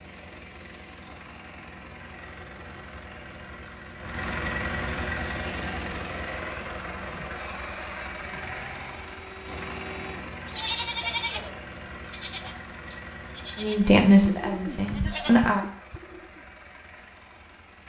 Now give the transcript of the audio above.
Dampness of everything.